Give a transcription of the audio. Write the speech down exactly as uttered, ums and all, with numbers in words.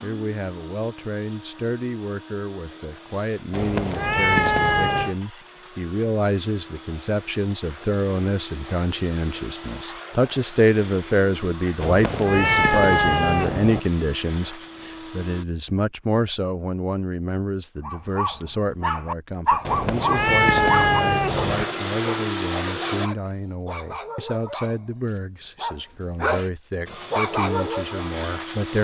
Here we have a well-trained, sturdy worker with the quiet meaning of Terry's conviction. He realizes the conceptions of thoroughness and conscientiousness. Such a state of affairs would be delightfully surprising under any conditions, but it is much more so when one remembers the diverse assortment of our company. Once or twice in the night, the light northerly wind soon dying away. It's outside the bergs is grown very thick, fourteen inches or more, but there